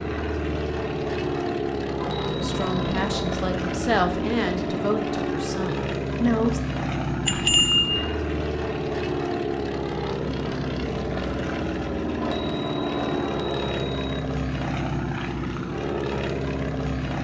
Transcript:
Strong passions like himself and devoted to her son. knows